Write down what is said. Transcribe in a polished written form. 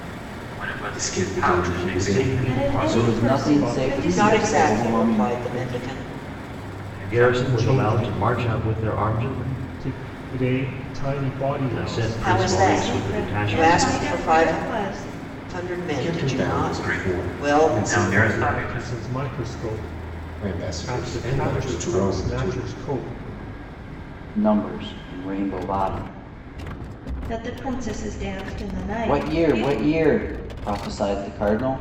This kid becomes so there's nothing safe. Not exactly, replied the mendicant. Garrison was allowed to march out with their armed with a tiny body. How was that? You asked me for 500 men, did you not? Well, now Garrison's microscope. Numbers in Rainbow Bottom. That the princesses danced in the night. What year? Prophesied the cardinal.